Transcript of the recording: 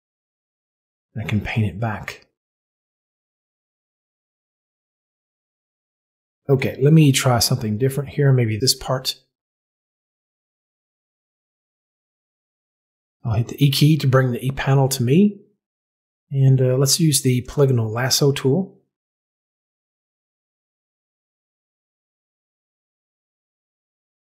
I can paint it back. Okay, let me try something different here. Maybe this part. I'll hit the E key to bring the E panel to me. And let's use the polygonal lasso tool.